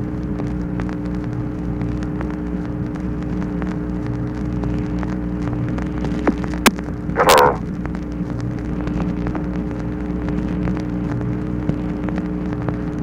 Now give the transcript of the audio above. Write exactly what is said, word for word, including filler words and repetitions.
(no speech)